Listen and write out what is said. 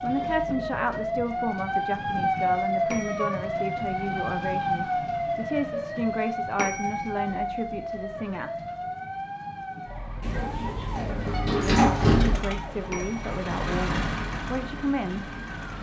when the curtain shut out the still form of the japanese girl and the prima donna received her usual ovation the tears that stood in grace's eyes were not alone a tribute to the singer answered grace civilly but without warmth. "Won't you come in?"